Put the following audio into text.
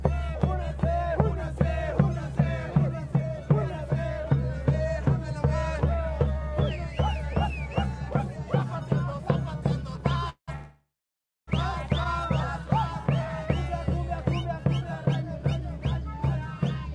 (no speech)